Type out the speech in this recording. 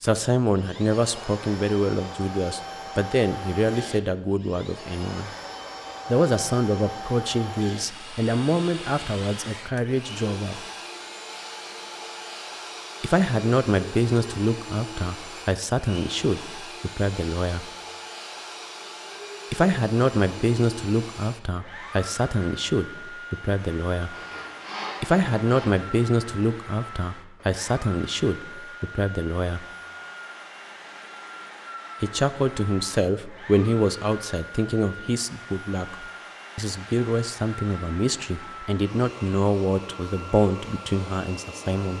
Sir Simon had never spoken very well of Julius, but then he rarely said a good word of anyone. There was a sound of approaching wheels, and a moment afterwards a carriage drove up. "If I had not my business to look after, I certainly should," replied the lawyer. "If I had not my business to look after, I certainly should," replied the lawyer. "If I had not my business to look after, I certainly should," replied the lawyer. He chuckled to himself when he was outside thinking of his good luck. Mrs. Gilroy was something of a mystery and did not know what was the bond between her and Sir Simon.